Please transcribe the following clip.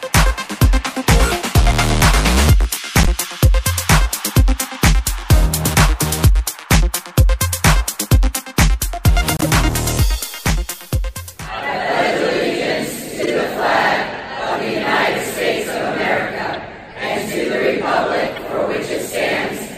(no speech)